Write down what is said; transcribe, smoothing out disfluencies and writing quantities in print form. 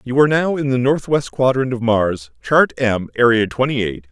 You are now in the northwest quadrant of Mars, Chart M, Area 28,